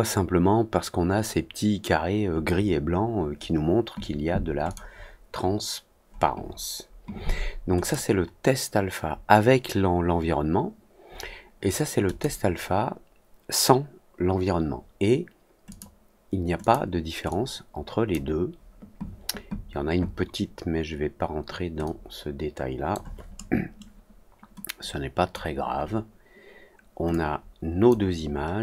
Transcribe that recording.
Simplement parce qu'on a ces petits carrés gris et blancs qui nous montrent qu'il y a de la transparence. Donc ça c'est le test alpha avec l'environnement, et ça c'est le test alpha sans l'environnement. Et il n'y a pas de différence entre les deux. Il y en a une petite, mais je ne vais pas rentrer dans ce détail-là. Ce n'est pas très grave. On a nos deux images.